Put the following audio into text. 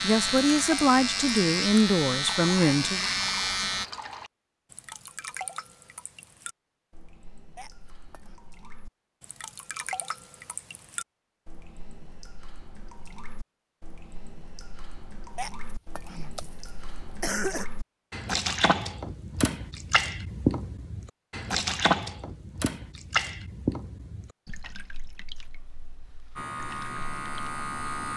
just what he is obliged to do indoors from room to room.